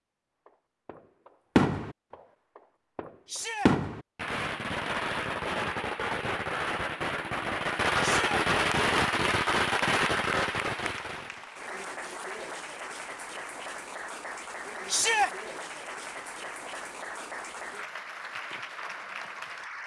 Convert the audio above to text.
Shit! Shit!